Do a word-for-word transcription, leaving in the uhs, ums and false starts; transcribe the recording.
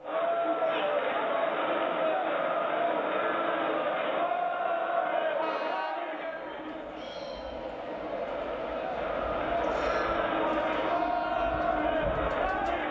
(no speech)